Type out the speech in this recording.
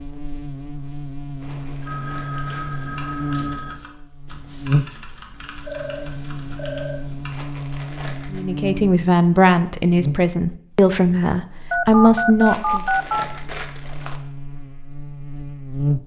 Communicating with Van Brandt in his prison. Steal from her. I must not.